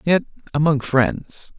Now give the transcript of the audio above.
Yet, among friends,